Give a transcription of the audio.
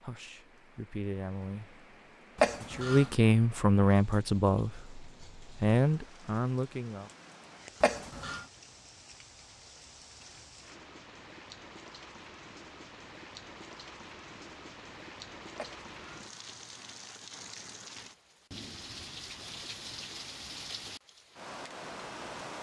Hush, repeated Emily. It surely came from the ramparts above, and on looking up,